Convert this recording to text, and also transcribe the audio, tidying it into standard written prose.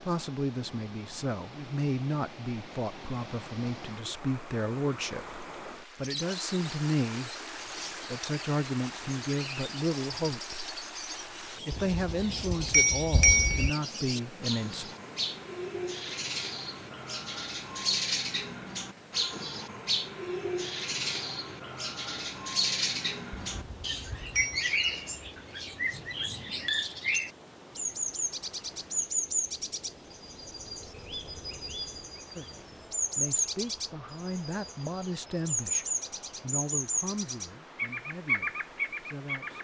Possibly this may be so. It may not be thought proper for me to dispute their lordship, but it does seem to me that such arguments can give but little hope. If they have influence at all, it cannot be an insult. May speak behind that modest ambition, and although clumsier and heavier, set out